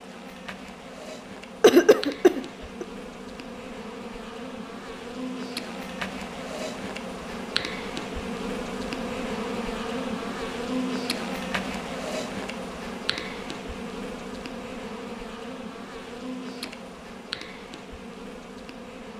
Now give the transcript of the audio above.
(no speech)